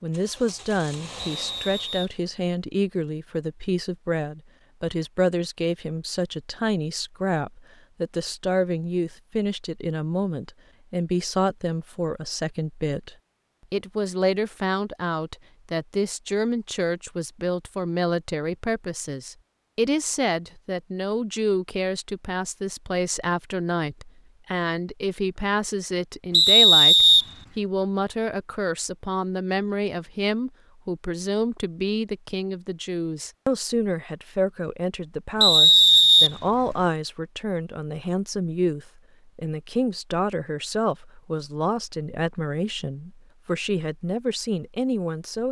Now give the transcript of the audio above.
When this was done, he stretched out his hand eagerly for the piece of bread, but his brothers gave him such a tiny scrap that the starving youth finished it in a moment and besought them for a second bit. It was later found out that this German church was built for military purposes. It is said that no Jew cares to pass this place after night, and if he passes it in daylight, he will mutter a curse upon the memory of him who presumed to be the king of the Jews. No sooner had Ferko entered the palace than all eyes were turned on the handsome youth, and the king's daughter herself was lost in admiration, for she had never seen anyone so